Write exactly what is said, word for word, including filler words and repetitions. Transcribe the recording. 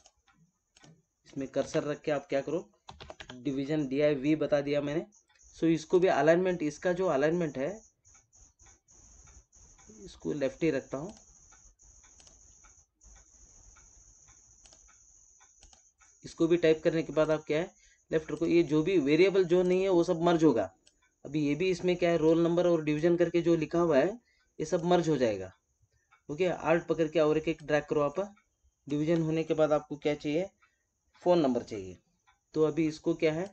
इसमें कर्सर रख के आप क्या करो, डिवीजन डी आई वी बता दिया मैंने। सो इसको भी अलाइनमेंट, इसका जो अलाइनमेंट है इसको लेफ्ट ही रखता हूँ। इसको भी टाइप करने के बाद आप क्या है लेफ्ट रखो। ये जो भी वेरिएबल जो नहीं है वो सब मर्ज होगा। अभी ये भी इसमें क्या है रोल नंबर और डिवीजन करके जो लिखा हुआ है ये सब मर्ज हो जाएगा। ओके, आल्ट पकड़ के और एक एक ड्रैग करो आप। डिवीजन होने के बाद आपको क्या चाहिए, फ़ोन नंबर चाहिए। तो अभी इसको क्या है